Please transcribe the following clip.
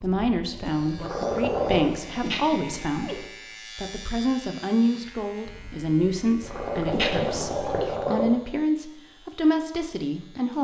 The miners found what the Great Banks have always found, that the presence of unused gold is a nuisance and a curse, and an appearance of domesticity and home.